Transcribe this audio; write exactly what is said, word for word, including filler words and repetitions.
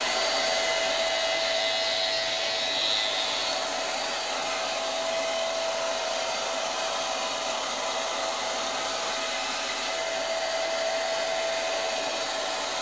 (no speech)